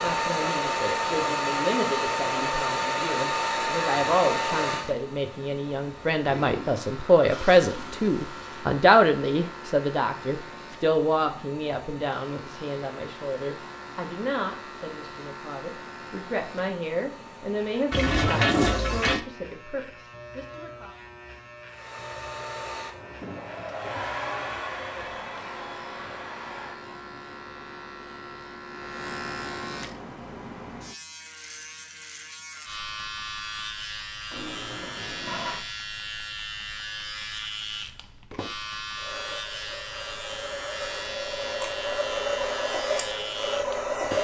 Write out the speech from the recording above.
Definitely need to give them a limited £70 a year, because I have always contemplated making any young friend I might thus employ a present too. Undoubtedly, said the doctor, still walking me up and down with his hand on my shoulder. I do not, said Mr. Micawber, regret my hair, and it may have been designed for a specific purpose. Mr. Micawber.